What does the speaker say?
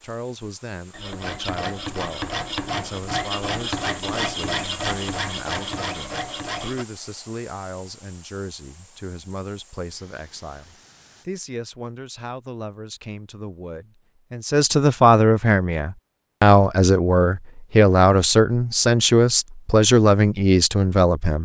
Charles was then only a child of 12, and so his followers did wisely in hurrying him out of England, through the Scilly Isles and Jersey, to his mother's place of exile. Theseus wonders how the lovers came to the wood, and says to the father of Hermia, how, as it were, he allowed a certain sensuous, pleasure-loving ease to envelop him,